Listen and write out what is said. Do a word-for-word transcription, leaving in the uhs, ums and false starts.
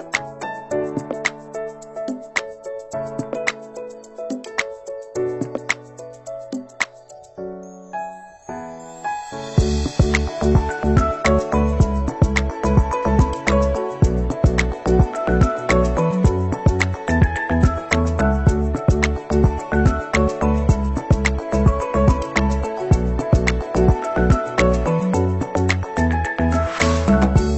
(no speech)